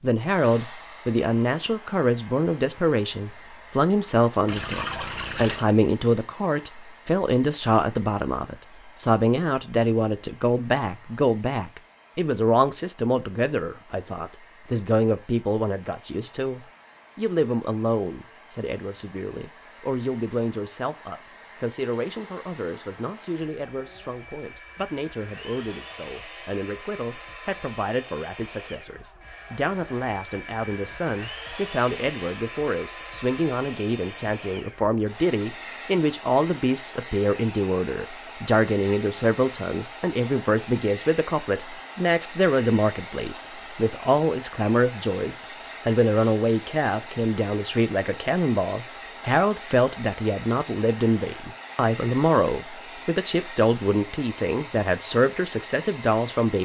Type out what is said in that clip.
Then Harold, with the unnatural courage born of desperation, flung himself on the step, and climbing into the cart, fell in the straw at the bottom of it, sobbing out that he wanted to go back. It was the wrong system altogether, I thought, this going of people one had got used to. You leave 'em alone, said Edward severely, or you'll be blamed yourself up. Consideration for others was not usually Edward's strong point, but nature had ordered it so, and in requital had provided for rapid successors. Down at last and out in the sun, he found Edward before us, swinging on a gate and chanting a farmyard ditty in which all the beasts appear in due order, jargoning in their several tongues, and every verse begins with the couplet. Next there was the marketplace, with all its clamorous joys, and when a runaway calf came down the street like a cannonball, Harold felt that he had not lived in vain. On the morrow, with the chipped old wooden tea things that had served her successive dolls from baby